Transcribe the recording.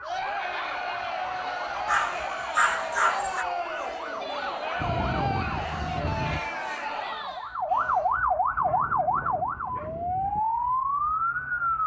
(no speech)